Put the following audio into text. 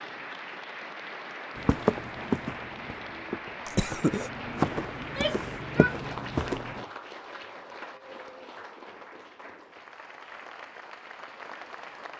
(no speech)